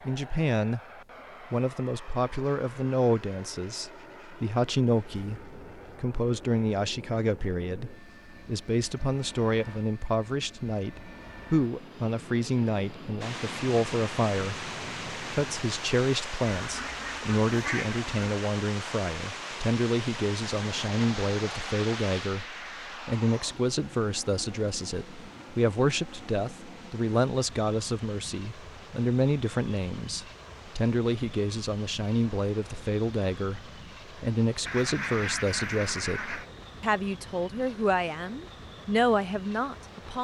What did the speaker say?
In Japan, one of the most popular of the Noh dances, the Hachinoki, composed during the Ashikaga period, is based upon the story of an impoverished knight who, on a freezing night and lack of fuel for a fire, cuts his cherished plants in order to entertain a wandering friar. Tenderly he gazes on the shining blade of the fatal dagger, and an exquisite verse thus addresses it. We have worshipped death, the relentless goddess of mercy, under many different names. Tenderly he gazes on the shining blade of the fatal dagger, and an exquisite verse thus addresses it. Have you told her who I am? No, I have not.